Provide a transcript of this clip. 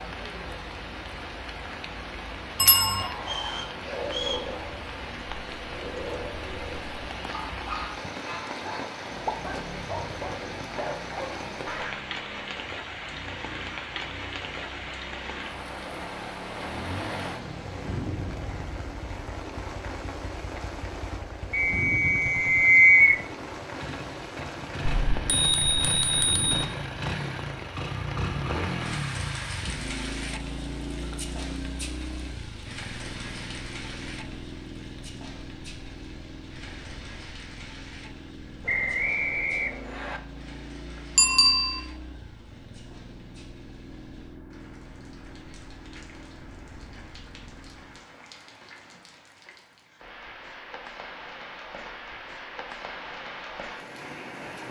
(no speech)